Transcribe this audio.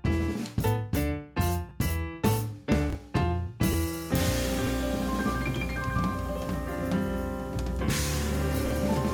(no speech)